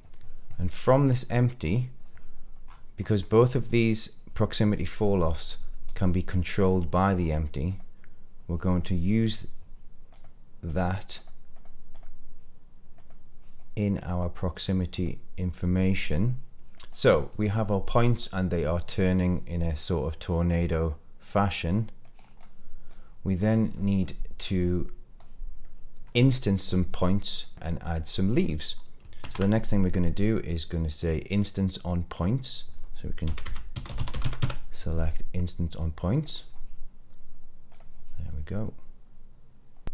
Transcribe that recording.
And from this empty, because both of these proximity fall-offs can be controlled by the empty, we're going to use that in our proximity information. So we have our points and they are turning in a sort of tornado fashion. We then need to instance some points and add some leaves. So the next thing we're going to do is going to say instance on points. So we can select instance on points. There we go.